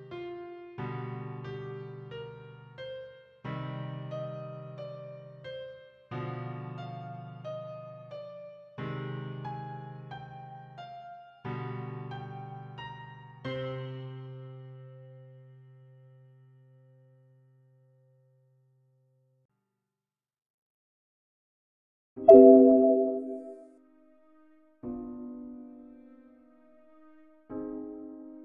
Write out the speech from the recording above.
(no speech)